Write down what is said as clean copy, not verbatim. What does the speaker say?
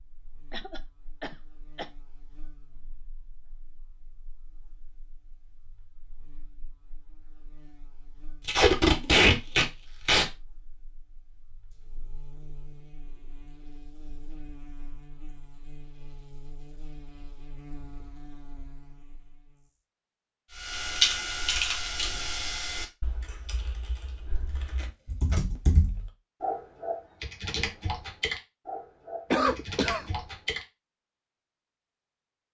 (no speech)